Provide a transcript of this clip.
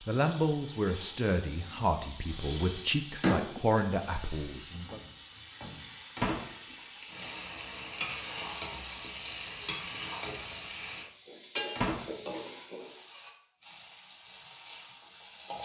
The Lambos were a sturdy, hearty people with cheeks like quarrender apples and